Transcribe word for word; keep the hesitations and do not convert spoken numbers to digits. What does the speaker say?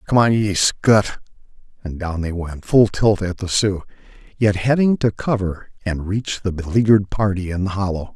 Come on, ye scut. And down they went, full tilt at the Sioux, yet heading to cover and reach the beleaguered party in the hollow.